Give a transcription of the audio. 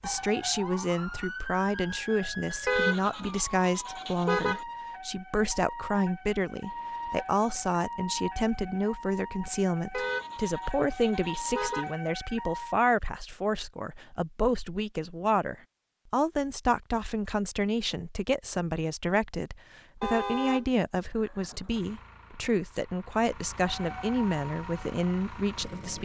The strait she was in through pride and shrewishness could not be disguised longer. She burst out crying bitterly. They all saw it, and she attempted no further concealment. "'Tis a poor thing to be 60 when there's people far past 80, a boast weak as water." All then stalked off in consternation to get somebody as directed, without any idea of who it was to be. Truth that in quiet discussion of any manner within reach of the